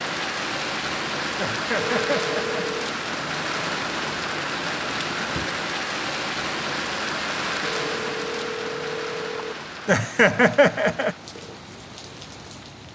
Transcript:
(no speech)